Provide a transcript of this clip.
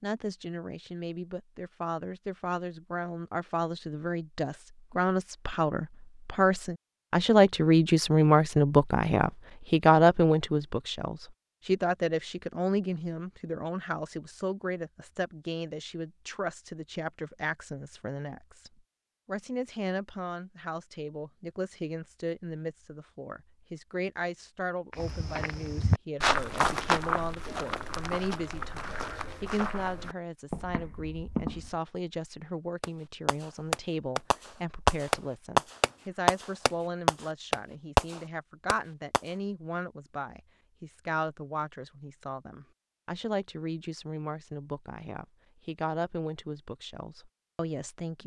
not this generation maybe, but their fathers. Their fathers ground our fathers to the very dust, ground us to powder. Parson, I should like to read you some remarks in a book I have. He got up and went to his bookshelves. She thought that if she could only get him to their own house, it was so great a step gained that she would trust to the chapter of accents for the next. Resting his hand upon the house table, Nicholas Higgins stood in the midst of the floor, his great eyes startled open by the news he had heard as he came along the court from many busy tongues. Higgins nodded to her as a sign of greeting, and she softly adjusted her working materials on the table and prepared to listen. His eyes were swollen and bloodshot, and he seemed to have forgotten that any one was by. He scowled at the watchers when he saw them. I should like to read you some remarks in a book I have. He got up and went to his bookshelves. Oh, yes, thank you.